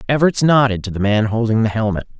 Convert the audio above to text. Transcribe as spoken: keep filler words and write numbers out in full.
Everts nodded to the man holding the helmet.